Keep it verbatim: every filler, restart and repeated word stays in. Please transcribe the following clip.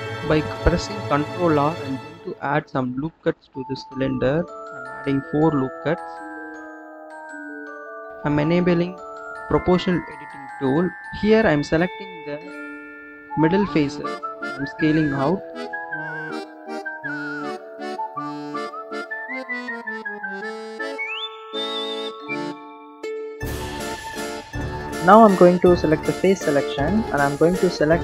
By pressing Control R, I'm going to add some loop cuts to this cylinder. I'm adding four loop cuts. I'm enabling proportional editing tool. Here I'm selecting the middle faces. I'm scaling out. Now I'm going to select the face selection and I'm going to select